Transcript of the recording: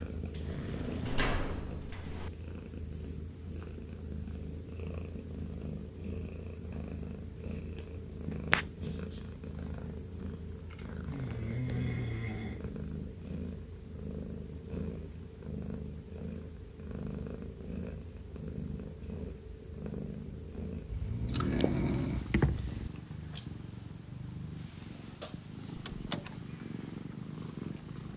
(no speech)